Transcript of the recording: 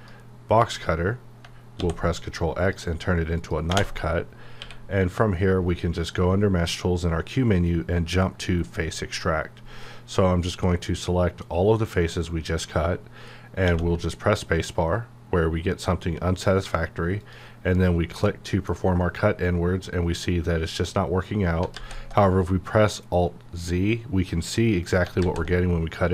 box cutter, we'll press Ctrl X and turn it into a knife cut. And from here we can just go under Mesh Tools in our Q menu and jump to Face Extract. So I'm just going to select all of the faces we just cut, and we'll just press spacebar where we get something unsatisfactory, and then we click to perform our cut inwards, and we see that it's just not working out. However, if we press Alt Z, we can see exactly what we're getting when we cut